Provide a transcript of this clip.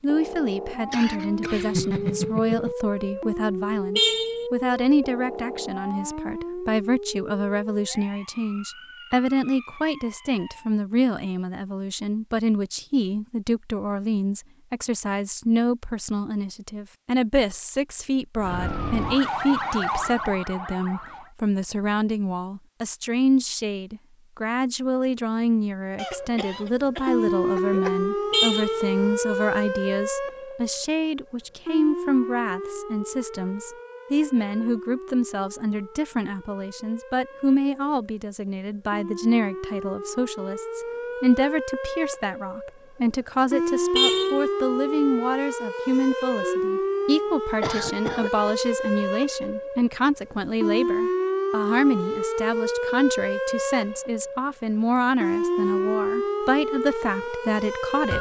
Louis Philippe had entered into possession of his royal authority without violence, without any direct action on his part, by virtue of a revolutionary change, evidently quite distinct from the real aim of the evolution, but in which he, the Duc d'Orléans, exercised no personal initiative. An abyss 6 feet broad and 8 feet deep separated them from the surrounding wall. A strange shade, gradually drawing nearer, extended little by little over men, over things, over ideas, a shade which came from wraths and systems. These men, who grouped themselves under different appellations, but who may all be designated by the generic title of Socialists, endeavored to pierce that rock, and to cause it to spout forth the living waters of human felicity. Equal partition abolishes emulation, and consequently labor. A harmony established contrary to sense is often more onerous than a war, in spite of the fact that it caught it